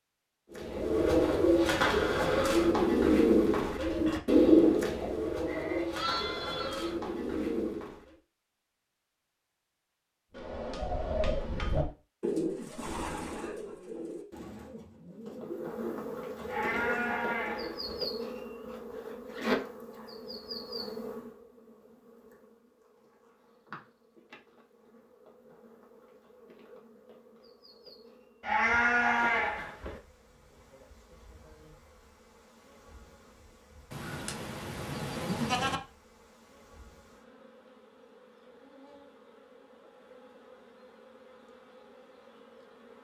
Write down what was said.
(no speech)